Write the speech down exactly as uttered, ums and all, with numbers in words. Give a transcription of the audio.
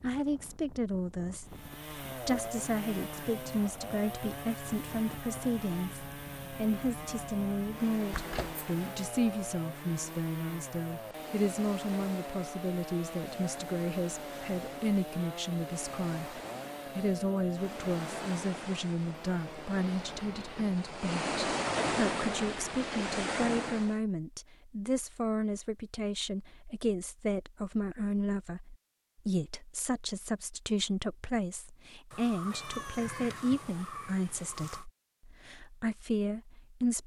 I had expected all this, just as I had expected Mister Grey to be absent from the proceedings, and his testimony ignored. Don't deceive yourself, Miss Van Arsdale. It is not among the possibilities that Mister Grey has had any connection with this crime. It has always looked to us as if written in the dark by an agitated hand. But how could you expect me to weigh for a moment this foreigner's reputation against that of my own lover? Yet such a substitution took place, and took place that evening, I insisted. I fear, in spite